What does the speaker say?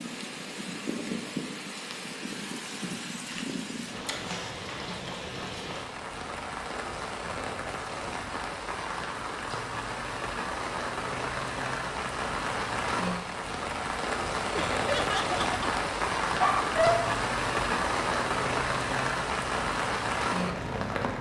(no speech)